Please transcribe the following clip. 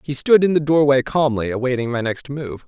He stood in the doorway calmly, awaiting my next move.